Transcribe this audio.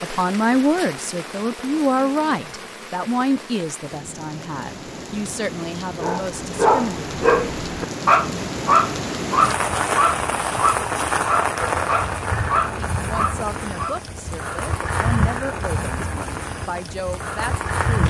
Upon my word, Sir Philip, you are right. That wine is the best I've had. You certainly have a most discriminating. Once off in a book, Sir Philip, one never opens one. By Jove, that's true.